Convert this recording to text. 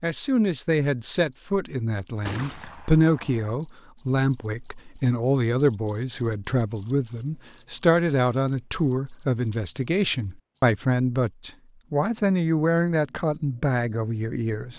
As soon as they had set foot in that land, Pinocchio, Lampwick, and all the other boys who had travelled with them started out on a tour of investigation. "My friend, but why then are you wearing that cotton bag over your ears?"